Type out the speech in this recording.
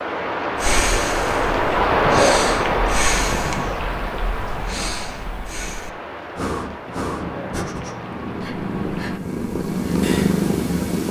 (no speech)